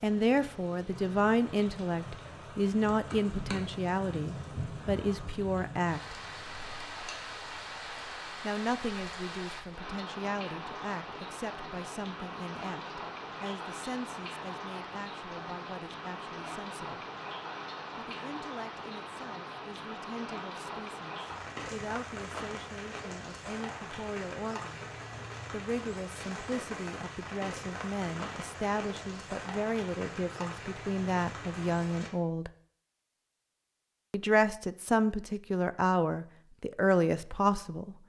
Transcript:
and therefore the divine intellect is not in potentiality, but is pure act. Now nothing is reduced from potentiality to act except by something in act, as the senses as made actual by what is actually sensible. But the intellect in itself is retentive of species, without the association of any corporeal organ. The rigorous simplicity of the dress of men establishes but very little difference between that of young and old. Be dressed at some particular hour, the earliest possible,